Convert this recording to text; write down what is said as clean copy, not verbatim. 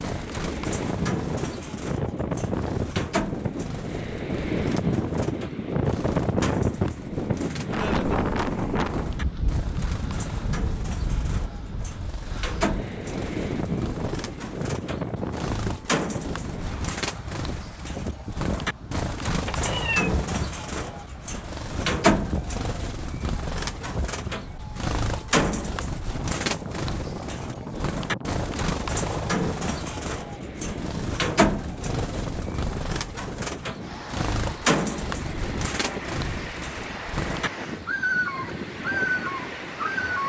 (no speech)